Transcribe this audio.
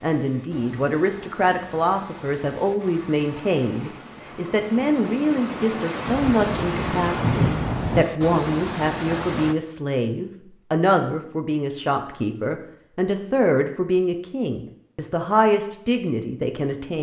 And indeed, what aristocratic philosophers have always maintained is that men really differ so much in capacity that one is happier for being a slave, another for being a shopkeeper, and a third for being a king, is the highest dignity they can attain.